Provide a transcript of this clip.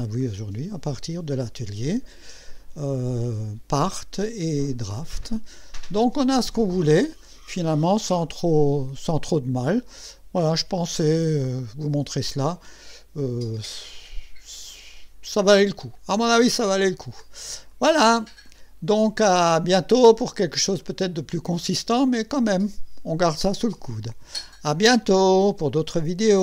Oui, aujourd'hui, à partir de l'atelier, part et draft. Donc on a ce qu'on voulait, finalement, sans trop de mal. Voilà, je pensais vous montrer cela. Ça valait le coup. À mon avis, ça valait le coup. Voilà. Donc à bientôt pour quelque chose peut-être de plus consistant, mais quand même, on garde ça sous le coude. À bientôt pour d'autres vidéos.